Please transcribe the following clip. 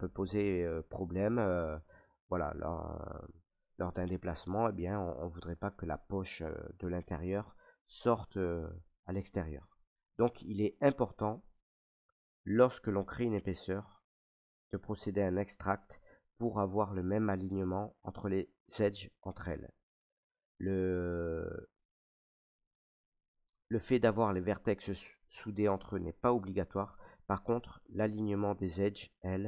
peut poser problème. Voilà, lors d'un déplacement, eh bien, on ne voudrait pas que la poche de l'intérieur sorte à l'extérieur. Donc, il est important, lorsque l'on crée une épaisseur, de procéder à un extract pour avoir le même alignement entre les edges entre elles. Le fait d'avoir les vertex soudés entre eux n'est pas obligatoire. Par contre, l'alignement des edges, elles,